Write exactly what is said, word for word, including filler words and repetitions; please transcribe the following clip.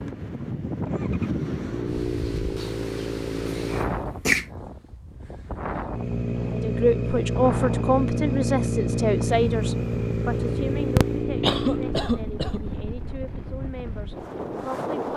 The group which offered competent resistance to outsiders, but assuming no protection necessary between any two of its own members, promptly